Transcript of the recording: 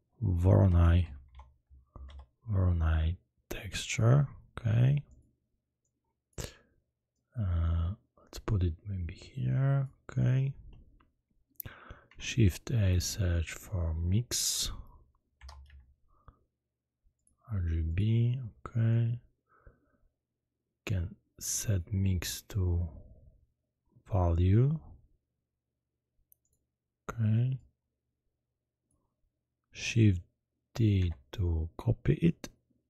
Voronoi texture. Okay, let's put it maybe here. Okay, Shift A, search for mix RGB. Okay, can set mix to value. Okay, Shift D to copy it